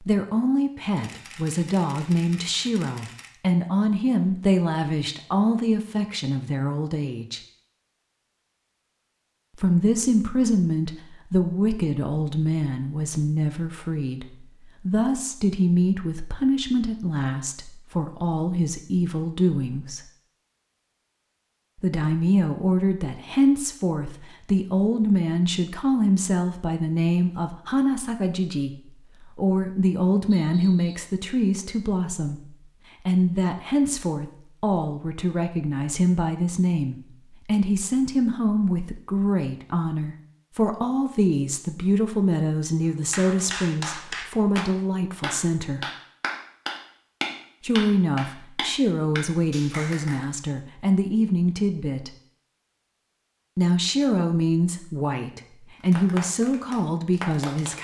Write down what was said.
Their only pet was a dog named Shiro, and on him they lavished all the affection of their old age. From this imprisonment, the wicked old man was never freed. Thus did he meet with punishment at last for all his evil doings. The daimyo ordered that henceforth the old man should call himself by the name of Hanasaka Jiji, or the old man who makes the trees to blossom, and that henceforth all were to recognize him by this name. And he sent him home with great honor. For all these, the beautiful meadows near the Soda Springs form a delightful center. Sure enough, Shiro was waiting for his master and the evening tidbit. Now Shiro means white, and he was so called because of his